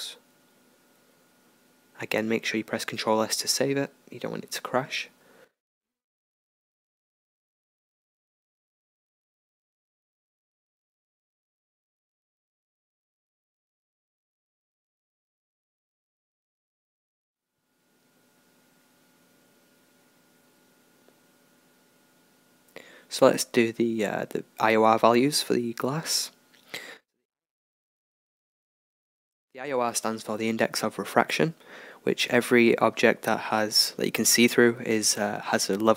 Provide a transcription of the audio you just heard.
Again, make sure you press Ctrl S to save it, you don't want it to crash. So let's do the IOR values for the glass. The IOR stands for the index of refraction, which every object that you can see through has a level